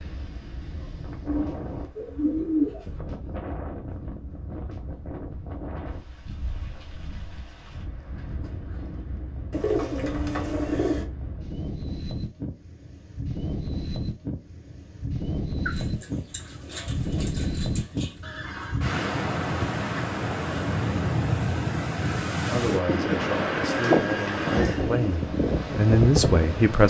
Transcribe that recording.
Otherwise, I shall have to sleep out on the public lane, and in this way he pressed